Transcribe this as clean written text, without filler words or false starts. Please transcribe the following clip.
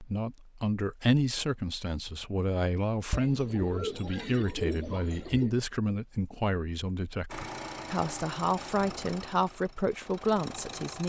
Not under any circumstances would I allow friends of yours to be irritated by the indiscriminate inquiries of detectives." He cast a half-frightened, half-reproachful glance at his niece.